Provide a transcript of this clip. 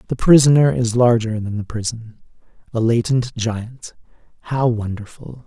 The prisoner is larger than the prison, a latent giant. How wonderful!